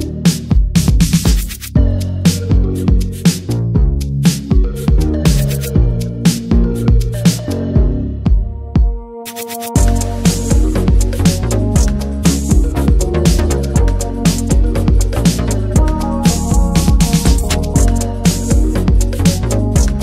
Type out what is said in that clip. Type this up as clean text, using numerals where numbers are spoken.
(no speech)